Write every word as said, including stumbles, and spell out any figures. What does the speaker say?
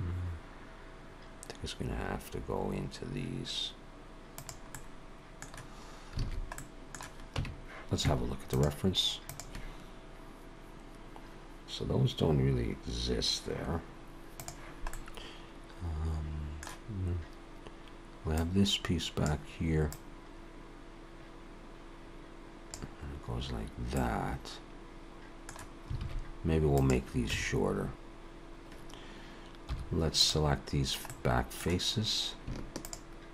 I think it's going to have to go into these. Let's have a look at the reference. So those don't really exist there. Um, we'll have this piece back here. And it goes like that. Maybe we'll make these shorter. Let's select these back faces.